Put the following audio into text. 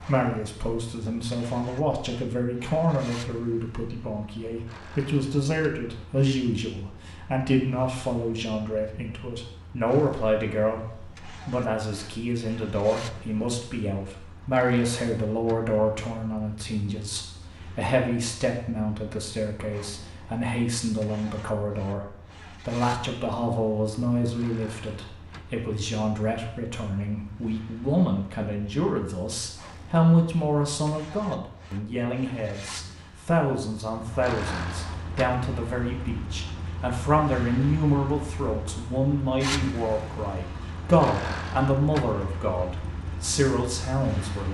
Marius posted himself on the watch at the very corner of the Rue de Petit-Banquier, which was deserted, as usual, and did not follow Jondrette into it. No, replied the girl, but as his key is in the door, he must be out. Marius heard the lower door turn on its hinges. A heavy step mounted the staircase and hastened along the corridor. The latch of the hovel was noisily lifted. It was Jondrette returning. Weak woman can endure thus. How much more a son of God? Yelling heads, thousands on thousands, down to the very beach, and from their innumerable throats one mighty war cry, God and the Mother of God. Cyril's hounds were